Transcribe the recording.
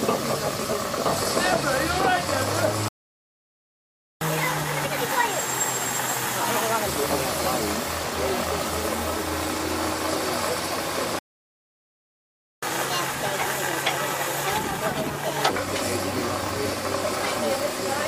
(no speech)